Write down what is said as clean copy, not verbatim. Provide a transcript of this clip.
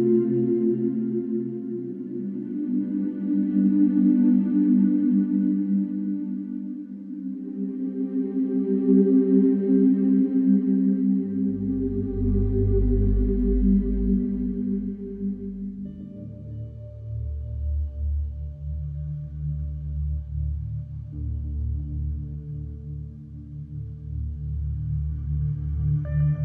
(no speech)